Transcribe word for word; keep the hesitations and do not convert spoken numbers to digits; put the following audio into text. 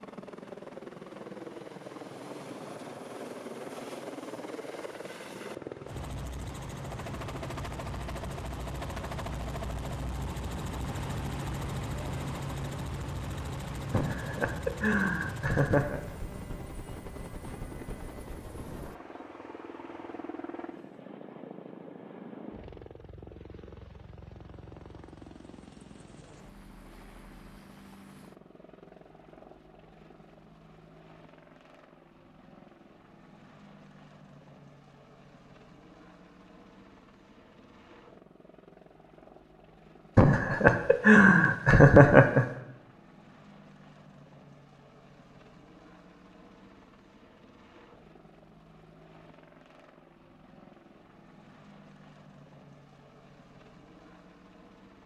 (no speech)